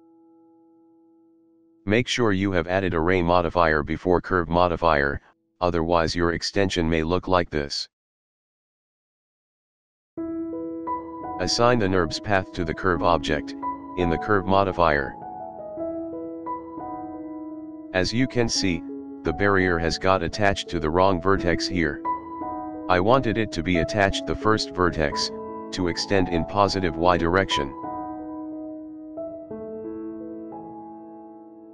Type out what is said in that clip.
Make sure you have added array modifier before curve modifier, otherwise your extension may look like this. Assign the NURBS path to the curve object, in the curve modifier. As you can see, the barrier has got attached to the wrong vertex here. I wanted it to be attached the first vertex, to extend in positive y direction.